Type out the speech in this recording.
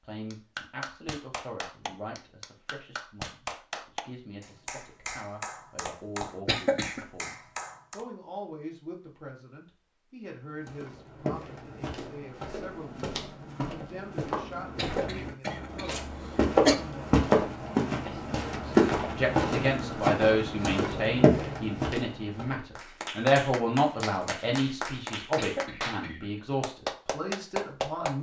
claim absolute authority, right as the freshest wine, which gives me a despotic power over all orchids before. Going always with the president, he had heard his prophet the naysay of several people who condemned to be shot for believing in the pope, objected against by those who maintain the infinity of matter, and therefore will not allow that any species of it can be exhausted. Placed it upon